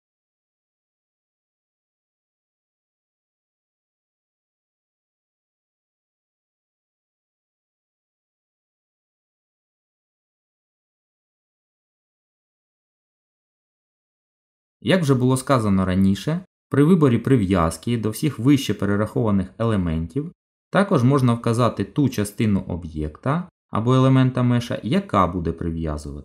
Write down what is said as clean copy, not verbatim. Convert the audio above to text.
Як вже було сказано раніше, при виборі прив'язки до всіх вище перерахованих елементів також можна вказати ту частину об'єкта або елемента меша, яка буде прив'язувати.